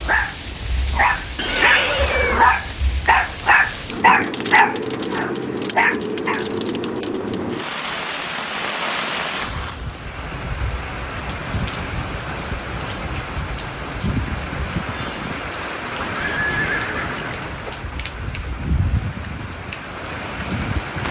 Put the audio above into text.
(no speech)